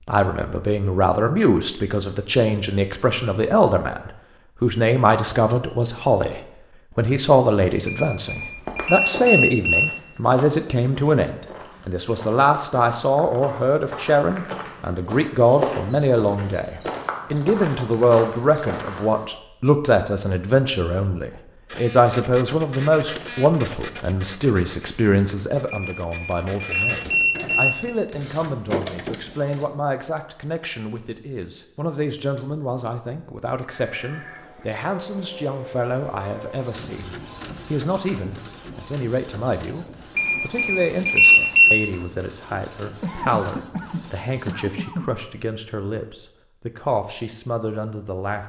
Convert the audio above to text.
I remember being rather amused because of the change in the expression of the elder man, whose name I discovered was Holly, when he saw the ladies advancing. That same evening my visit came to an end, and this was the last I saw or heard of Charon and the Greek god for many a long day. In giving to the world the record of what, looked at as an adventure only, is, I suppose, one of the most wonderful and mysterious experiences ever undergone by mortal men. I feel it incumbent on me to explain what my exact connection with it is. One of these gentlemen was, I think, without exception, the handsomest young fellow I have ever seen. He is not even, at any rate to my view, particularly interesting. Lady was at its height, her pallor, the handkerchief she crushed against her lips, the cough she smothered under the laugh